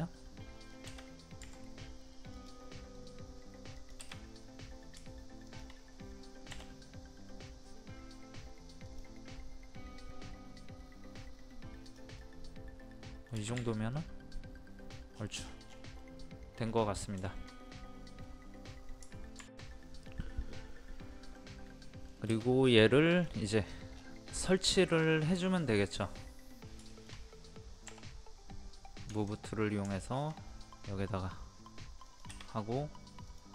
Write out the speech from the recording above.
이 정도면은 얼추 된 것 같습니다. 그리고 얘를 이제 설치를 해주면 되겠죠. 무브 툴을 이용해서 여기다가 하고